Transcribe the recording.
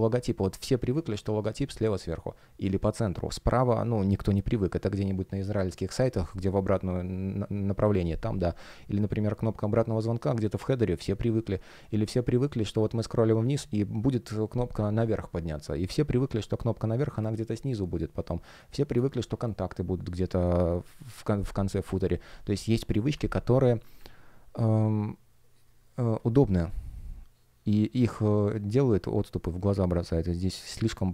Логотип, вот все привыкли, что логотип слева сверху или по центру. Справа, ну, никто не привык. Это где-нибудь на израильских сайтах, где в обратное направление, там, да. Или, например, кнопка обратного звонка где-то в хедере, все привыкли. Или все привыкли, что вот мы скроллим вниз, и будет кнопка наверх подняться. И все привыкли, что кнопка наверх, она где-то снизу будет потом. Все привыкли, что контакты будут где-то в конце футере. То есть есть привычки, которые удобны. И их делают, отступы в глаза бросают. Здесь слишком